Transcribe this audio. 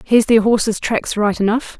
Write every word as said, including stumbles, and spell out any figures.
Here's the horse's tracks right enough.